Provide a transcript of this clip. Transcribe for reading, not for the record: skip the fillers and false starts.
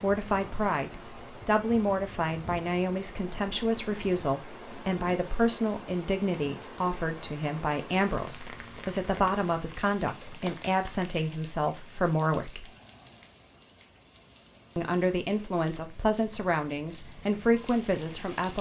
Mortified pride, doubly mortified by Naomi's contemptuous refusal and by the personal indignity offered to him by Ambrose, was at the bottom of his conduct in absenting himself from Morwick. Under the influence of pleasant surroundings and frequent visits from Ethel